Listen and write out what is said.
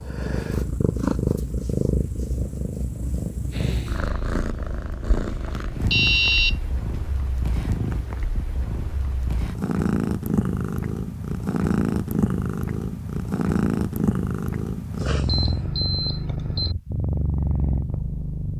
(no speech)